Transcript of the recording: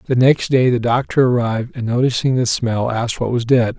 The next day the doctor arrived and, noticing the smell, asked what was dead.